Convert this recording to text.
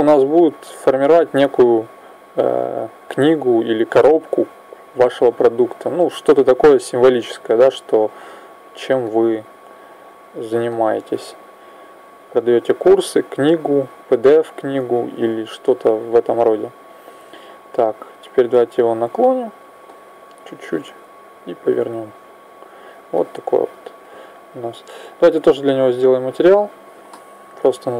У нас будут формировать некую книгу или коробку вашего продукта, ну что-то такое символическое, да, что чем вы занимаетесь. Продаете курсы, книгу, PDF-книгу или что-то в этом роде. Так, теперь давайте его наклоним чуть-чуть и повернем. Вот такой вот у нас. Давайте тоже для него сделаем материал. Просто